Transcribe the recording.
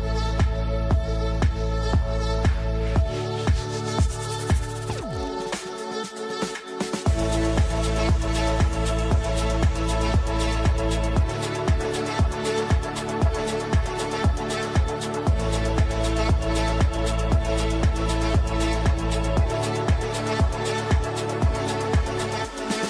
(no speech)